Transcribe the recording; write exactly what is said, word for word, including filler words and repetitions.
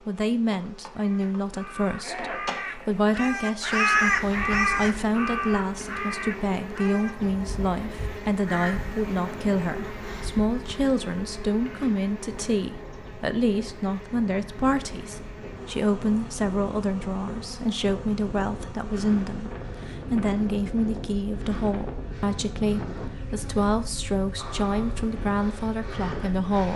What they meant I knew not at first, but by their gestures and pointings I found at last it was to beg the young queen's life, and that I would not kill her. Small children don't come in to tea, at least not when there's parties. She opened several other drawers and showed me the wealth that was in them, and then gave me the key of the hall. Magically, as twelve strokes chimed from the grandfather clock in the hall,